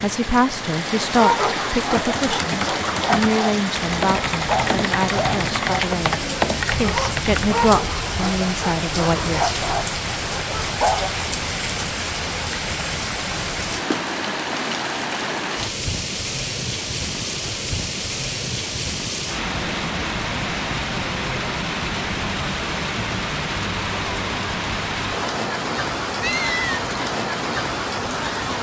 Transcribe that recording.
As he passed her, he stopped, picked up her cushions, and rearranged them about her, as an idle purse by the way, kissed, gently dropped from the inside of the white wrist.